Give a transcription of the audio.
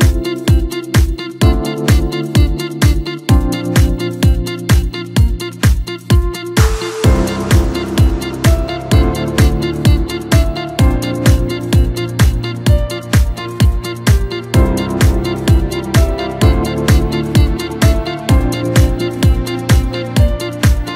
(no speech)